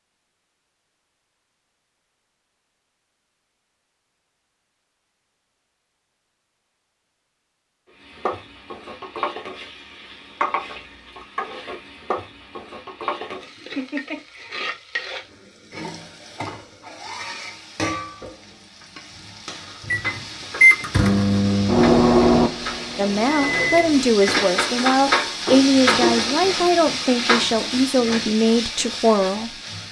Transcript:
And now, let him do his worst, and while Amy is guys' wife, I don't think we shall easily be made to quarrel.